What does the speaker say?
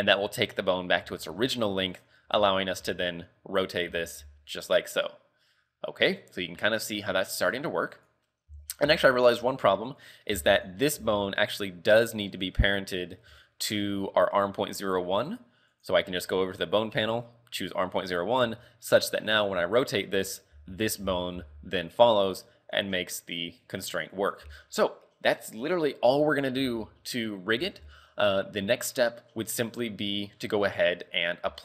and that will take the bone back to its original length, allowing us to then rotate this just like so. Okay, so you can kind of see how that's starting to work. And actually I realized one problem is that this bone actually does need to be parented to our arm point 01. So I can just go over to the bone panel, choose arm point 01, such that now when I rotate this, this bone then follows and makes the constraint work. So that's literally all we're going to do to rig it. The next step would simply be to go ahead and apply